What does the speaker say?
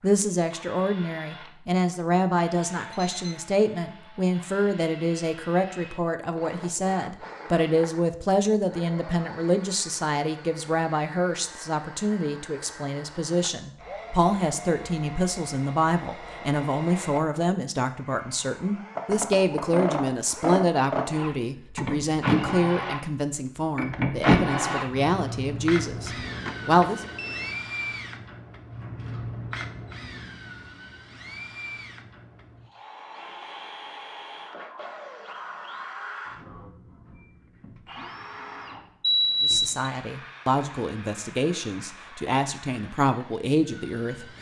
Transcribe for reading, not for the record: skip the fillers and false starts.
This is extraordinary, and as the rabbi does not question the statement, we infer that it is a correct report of what he said. But it is with pleasure that the Independent Religious Society gives Rabbi Hirsch this opportunity to explain his position. Paul has 13 epistles in the Bible, and of only 4 of them is Dr. Barton certain. This gave the clergyman a splendid opportunity to present in clear and convincing form the evidence for the reality of Jesus. While this society, logical investigations to ascertain the probable age of the earth